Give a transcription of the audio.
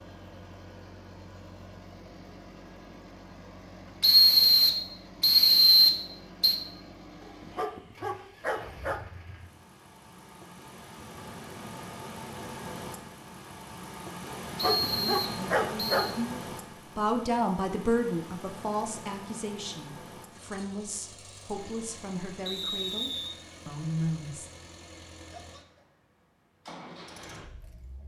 Bowed down by the burden of a false accusation, friendless, hopeless from her very cradle, Bone rose.